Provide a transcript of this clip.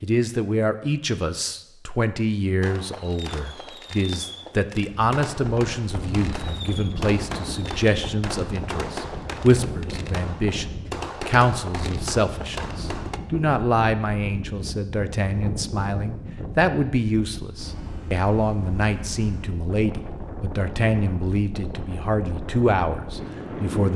It is that we are each of us 20 years older. It is that the honest emotions of youth have given place to suggestions of interest, whispers of ambition, counsels of selfishness. Do not lie, my angel, said D'Artagnan, smiling. That would be useless. How long the night seemed to Milady, but D'Artagnan believed it to be hardly 2 hours before